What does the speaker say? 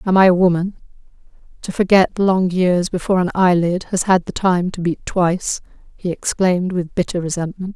Am I a woman? To forget long years before an eyelid has had the time to beat twice, he exclaimed with bitter resentment.